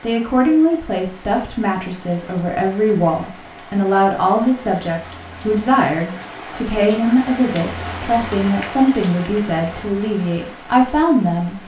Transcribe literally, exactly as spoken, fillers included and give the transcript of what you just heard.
They accordingly placed stuffed mattresses over every wall, and allowed all his subjects, who desired, to pay him a visit, trusting that something would be said to alleviate. I found them,